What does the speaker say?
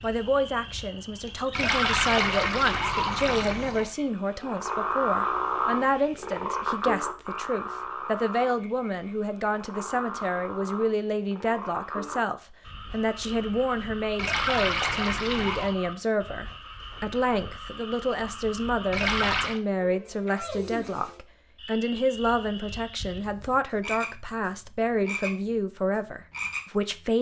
By the boy's actions, Mr. Tulkinghorn decided at once that Jay had never seen Hortense before. On that instant, he guessed the truth, that the veiled woman who had gone to the cemetery was really Lady Dedlock herself, and that she had worn her maid's clothes to mislead any observer. At length, the little Esther's mother had met and married Sir Leicester Dedlock, and in his love and protection had thought her dark past buried from view forever, which